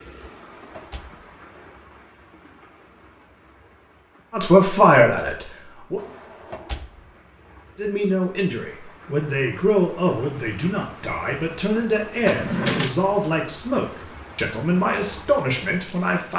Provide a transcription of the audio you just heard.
Shots were fired at it. Did me no injury. When they grow old, they do not die, but turn into air and dissolve like smoke. Gentlemen, my astonishment when I found